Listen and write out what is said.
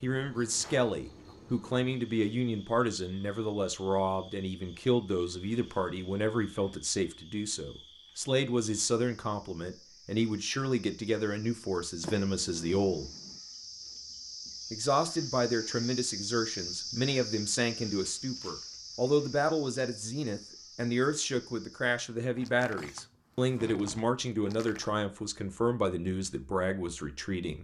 He remembered Skelly, who, claiming to be a Union partisan, nevertheless robbed and even killed those of either party whenever he felt it safe to do so. Slade was his Southern complement, and he would surely get together a new force as venomous as the old. Exhausted by their tremendous exertions, many of them sank into a stupor, although the battle was at its zenith, and the earth shook with the crash of the heavy batteries. The feeling that it was marching to another triumph was confirmed by the news that Bragg was retreating.